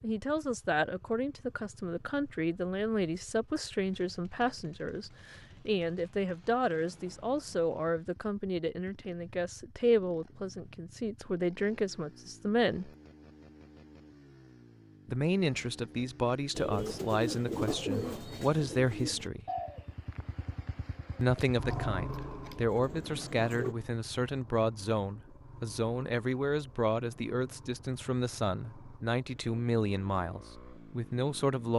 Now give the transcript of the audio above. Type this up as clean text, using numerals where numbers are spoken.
He tells us that, according to the custom of the country, the landladies sup with strangers and passengers, and if they have daughters, these also are of the company to entertain the guests at table with pleasant conceits where they drink as much as the men. The main interest of these bodies to us lies in the question, what is their history? Nothing of the kind. Their orbits are scattered within a certain broad zone, a zone everywhere as broad as the Earth's distance from the Sun, 92 million miles, with no sort of